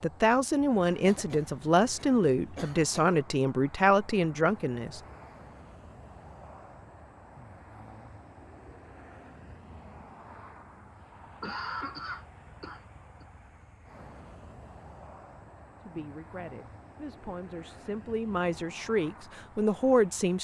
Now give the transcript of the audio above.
The 1,001 incidents of lust and loot, of dishonesty and brutality and drunkenness. To be regretted. His poems are simply miser's shrieks when the hoard seems